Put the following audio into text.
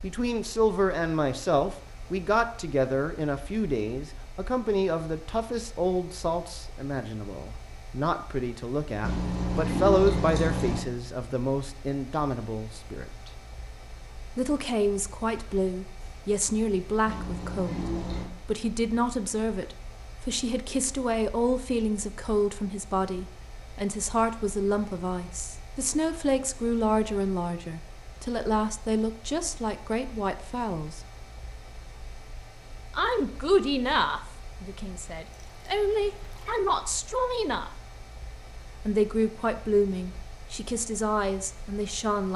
Between Silver and myself, we got together in a few days a company of the toughest old salts imaginable, not pretty to look at, but fellows by their faces of the most indomitable spirit. Little Kay was quite blue, yes, nearly black with cold, but he did not observe it, for she had kissed away all feelings of cold from his body, and his heart was a lump of ice. The snowflakes grew larger and larger, till at last they looked just like great white fowls. "I'm good enough," the king said, "only I'm not strong enough." And they grew quite blooming. She kissed his eyes, and they shone